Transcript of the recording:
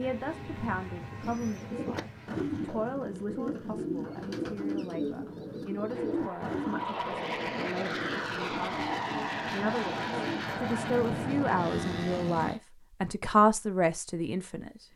He had thus propounded the problem of his life: to toil as little as possible at material labour, in order to toil as much as possible. In other words, to bestow a few hours on real life, and to cast the rest to the infinite.